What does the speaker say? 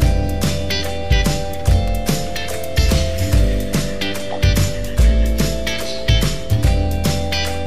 (no speech)